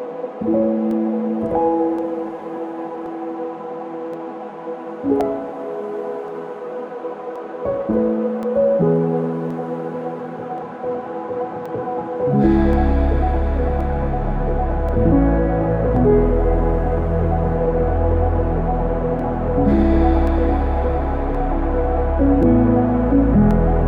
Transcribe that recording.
(no speech)